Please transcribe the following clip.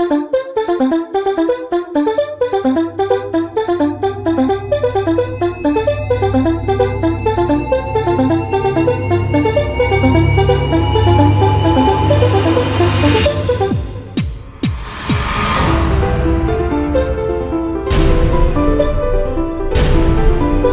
(no speech)